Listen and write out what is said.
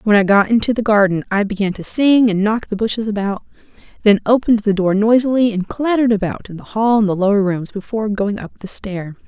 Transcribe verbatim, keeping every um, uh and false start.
When I got into the garden, I began to sing and knock the bushes about, then opened the door noisily and clattered about in the hall and the lower rooms before going up the stair.